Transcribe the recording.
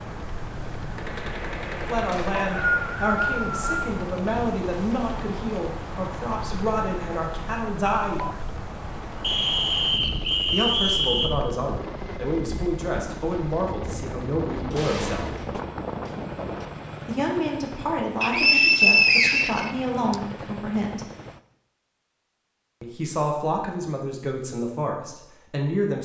Fled our land. Our king sickened of a malady that naught could heal. Our crops rotted and our cattle died. The elf Percival put on his armor, and when he was fully dressed, Owen marveled to see how nobly he bore himself. The young man departed, laughing at the joke which he thought he alone could comprehend. He saw a flock of his mother's goats in the forest, and near them